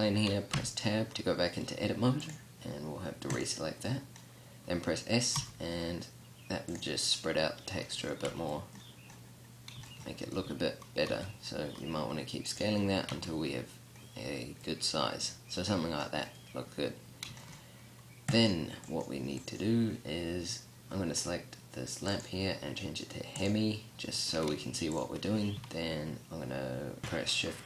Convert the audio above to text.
In here, press tab to go back into edit mode, and we'll have to reselect that. Then press S, and that will just spread out the texture a bit more, make it look a bit better. So you might want to keep scaling that until we have a good size. So something like that looks good. Then what we need to do is, I'm going to select this lamp here and change it to Hemi, just so we can see what we're doing. Then I'm going to press Shift